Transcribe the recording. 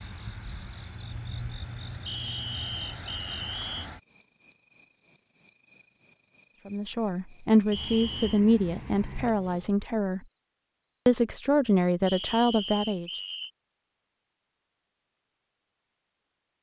from the shore, and was seized with immediate and paralyzing terror. It is extraordinary that a child of that age